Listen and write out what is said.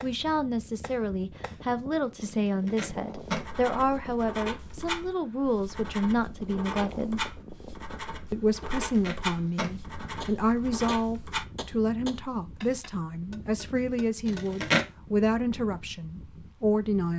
We shall necessarily have little to say on this head. There are, however, some little rules which are not to be neglected. It was pressing upon me, and I resolved to let him talk this time as freely as he would, without interruption or denial.